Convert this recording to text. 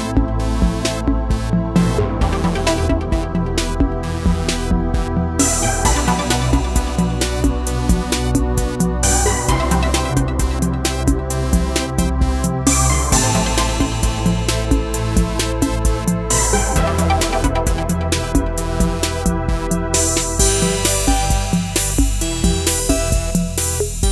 (no speech)